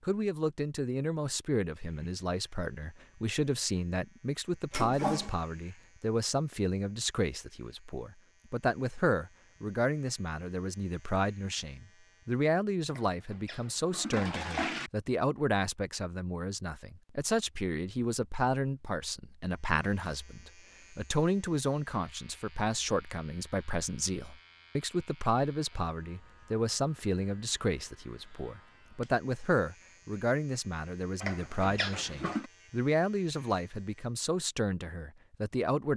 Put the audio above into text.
Could we have looked into the innermost spirit of him and his life's partner, we should have seen that, mixed with the pride of his poverty, there was some feeling of disgrace that he was poor, but that with her, regarding this matter, there was neither pride nor shame. The realities of life had become so stern to her that the outward aspects of them were as nothing. At such period, he was a pattern parson and a pattern husband, atoning to his own conscience for past shortcomings by present zeal. Mixed with the pride of his poverty, there was some feeling of disgrace that he was poor, but that with her, regarding this matter, there was neither pride nor shame. The realities of life had become so stern to her that the outward